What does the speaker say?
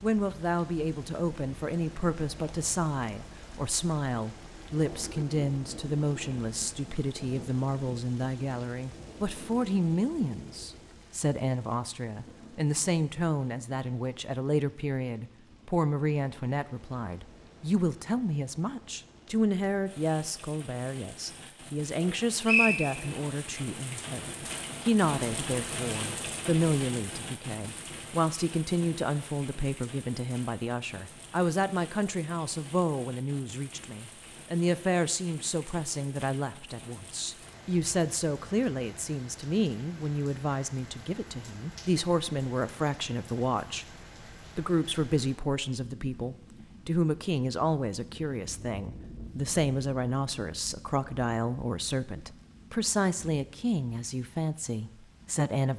When wilt thou be able to open for any purpose but to sigh or smile, lips condemned to the motionless stupidity of the marbles in thy gallery? But 40 millions, said Anne of Austria, in the same tone as that in which, at a later period, poor Marie Antoinette replied, "You will tell me as much." To inherit, yes, Colbert, yes. He is anxious for my death in order to inherit. He nodded, therefore, familiarly to Fouquet, whilst he continued to unfold the paper given to him by the usher. I was at my country house of Vaux when the news reached me, and the affair seemed so pressing that I left at once. You said so clearly, it seems to me, when you advised me to give it to him. These horsemen were a fraction of the watch. The groups were busy portions of the people, to whom a king is always a curious thing, the same as a rhinoceros, a crocodile, or a serpent. Precisely a king, as you fancy, said Anne of